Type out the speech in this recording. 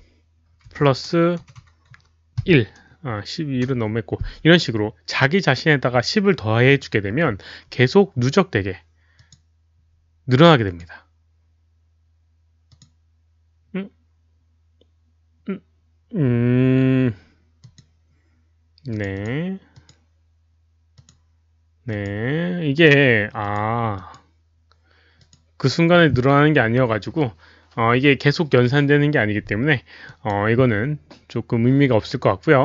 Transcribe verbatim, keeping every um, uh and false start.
플러스 일, 어, 십이를 너무했고 이런 식으로 자기 자신에다가 십을 더해 주게 되면 계속 누적되게 늘어나게 됩니다. 음, 음, 음, 네, 네, 이게 아, 그 순간에 늘어나는 게 아니어가지고 어, 이게 계속 연산되는 게 아니기 때문에 어, 이거는 조금 의미가 없을 것 같고요.